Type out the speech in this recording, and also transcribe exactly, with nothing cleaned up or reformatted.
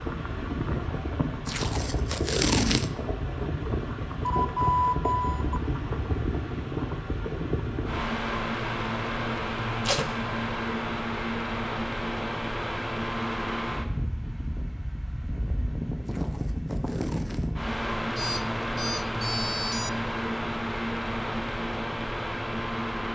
(no speech)